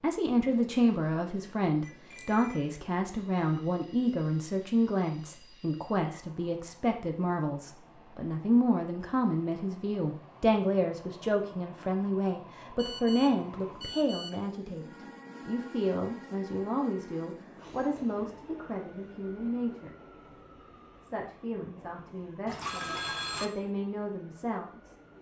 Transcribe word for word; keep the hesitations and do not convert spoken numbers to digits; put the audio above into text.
As he entered the chamber of his friend, Dantès cast around one eager and searching glance in quest of the expected marvels, but nothing more than common met his view. Danglars was joking in a friendly way, but Fernand looked pale and agitated. "You feel, as you always do, what is most to the credit of human nature. Such feelings ought to be investigated, that they may know themselves.